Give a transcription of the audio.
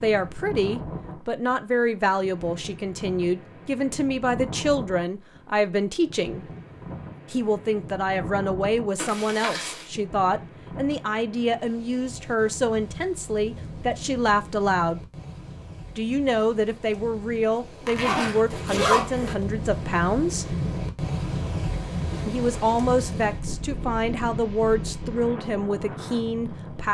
They are pretty, but not very valuable, she continued, given to me by the children I have been teaching. He will think that I have run away with someone else, she thought, and the idea amused her so intensely that she laughed aloud. Do you know that if they were real, they would be worth hundreds and hundreds of pounds? He was almost vexed to find how the words thrilled him with a keen,